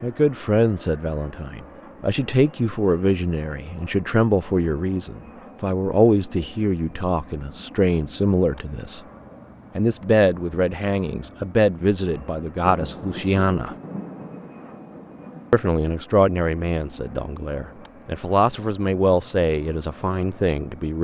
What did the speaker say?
"My good friend," said Valentine, "I should take you for a visionary, and should tremble for your reason, if I were always to hear you talk in a strain similar to this. And this bed with red hangings, a bed visited by the goddess Luciana." "Certainly an extraordinary man," said Danglars, "and philosophers may well say it is a fine thing to be